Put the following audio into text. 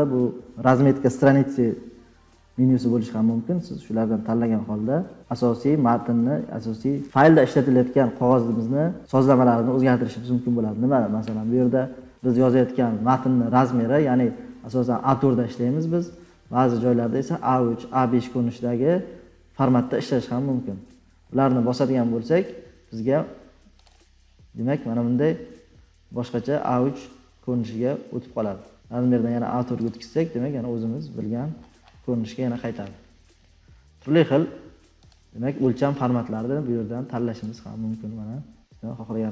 Bu razmetka stranitsi menyusi bo'lishi ham mumkin. Siz shulardan tanlagan holda asosiy matnni, asosiy faylda ishlatilayotgan qog'ozimizni sozlamalarini o'zgartirishingiz mumkin bo'ladi. Nima? Masalan, bu yerda biz yozayotgan matnning razmeri, ya'ni asosan A4 da ishlaymiz biz. Ba'zi joylarda esa A3, A5 ko'rinishidagi formatda ishlash ham mumkin. Ularni bosadigan bo'lsak, bizga demak mana bunday boshqacha A3 ko'rinishiga o'tib qoladi. Razmerdan yana A4 ga o'tkazsak, demak yana o'zimiz bilgan ko'rinishga yana qaytadi. Turli xil demak o'lcham formatlarini bu yerdan tanlashimiz ham mumkin. Mana xohlagan